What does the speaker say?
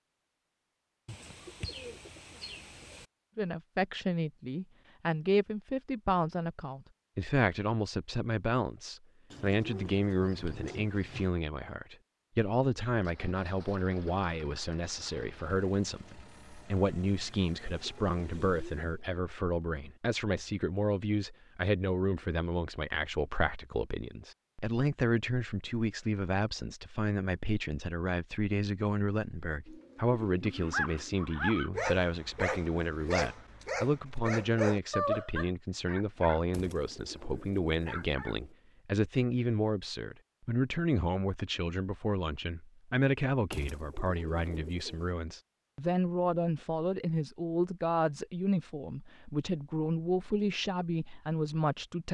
And affectionately and gave him £50 on account. In fact, it almost upset my balance, and I entered the gaming rooms with an angry feeling in my heart. Yet all the time I could not help wondering why it was so necessary for her to win something, and what new schemes could have sprung to birth in her ever-fertile brain. As for my secret moral views, I had no room for them amongst my actual practical opinions. At length I returned from 2 weeks' leave of absence to find that my patrons had arrived 3 days ago in Roulettenberg. However ridiculous it may seem to you that I was expecting to win at roulette, I look upon the generally accepted opinion concerning the folly and the grossness of hoping to win at gambling as a thing even more absurd. When returning home with the children before luncheon, I met a cavalcade of our party riding to view some ruins. Then Rawdon followed in his old guard's uniform, which had grown woefully shabby and was much too